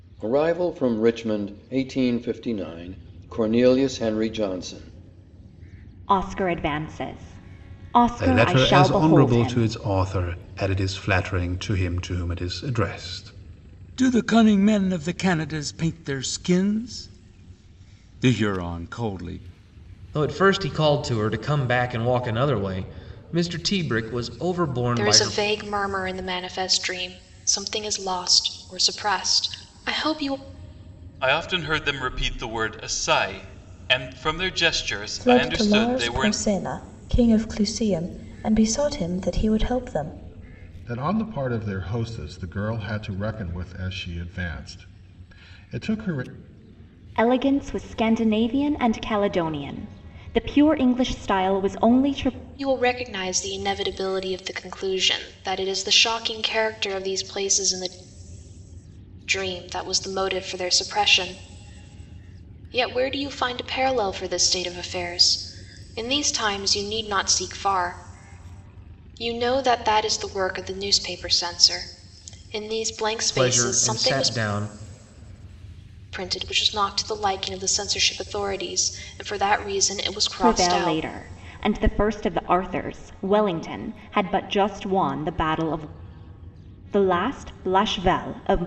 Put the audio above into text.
ARRIVAL FROM RICHMOND, 1859. Cornelius Henry Johnson. Oscar advances. Oscar, a letter as honourable to its author as it is flattering to him to whom it is addressed. Do the cunning men of the Canadas paint their skins? The Huron coldly. Though at first he called to her to come back and walk another way, Mr. Tebrick was overborne by her. There is a vague murmur in the manifest dream. Something is lost or suppressed. I hope you... I often heard them repeat the word Asai, and from their gestures I understood they were... Porsena, king of Clusium, and besought him that he would help them. That on the part of their hostess the girl had to reckon with as she advanced. It took her... Elegance was Scandinavian and Caledonian. The pure English style was only... You will recognize the inevitability of the conclusion that it is the shocking character of these places in the dream that was the motive for their suppression. Yet where do you find a parallel for this state of affairs? In these times you need not seek far. You know that that is the work of the newspaper censor. In these blank spaces something was printed which was not to the liking of the censorship authorities, and for that reason it was crossed out. Later, and the first of the Arthurs, Wellington, had but just won the Battle of the last Blachevelle of